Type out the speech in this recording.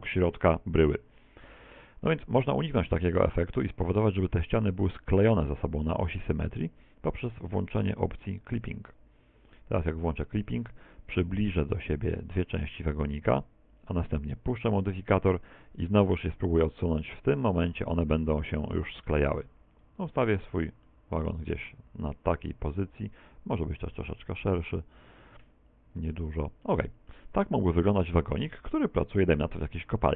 środka bryły. No więc można uniknąć takiego efektu i spowodować, żeby te ściany były sklejone ze sobą na osi symetrii poprzez włączenie opcji Clipping. Teraz jak włączę Clipping, przybliżę do siebie dwie części wagonika, a następnie puszczę modyfikator i znowuż je spróbuję odsunąć. W tym momencie one będą się już sklejały. Ustawię swój wagon gdzieś na takiej pozycji, może być też troszeczkę szerszy, niedużo. Ok, tak mógłby wyglądać wagonik, który pracuje, dajmy na to, w jakiejś kopalni.